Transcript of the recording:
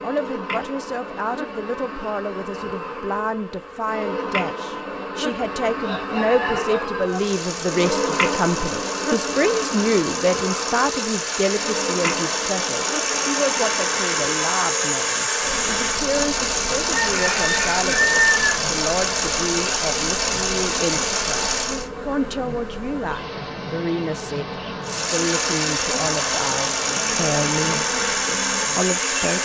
Olive would butt herself out of the little parlour with a sort of blind, defiant dash. She had taken no perceptible leave of the rest of the company. His friends knew that in spite of his delicacy and his prattle, he was what they called a live man. His appearance was perfectly reconcilable with a large degree of literary enterprise. "Can't tell what you like," Verena said, still looking into Olive's eyes. "Tell me," Olive spoke